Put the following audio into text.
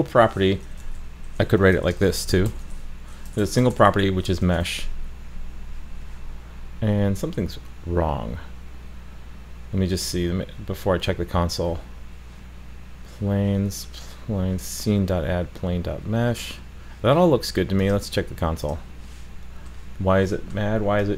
property, I could write it like this too. There's a single property which is mesh, and something's wrong. Let me just see before I check the console. Planes scene.add plane.mesh. That all looks good to me. Let's check the console. Why is it mad? Why is it